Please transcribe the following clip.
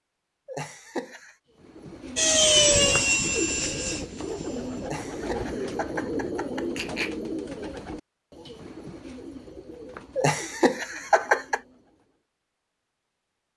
(no speech)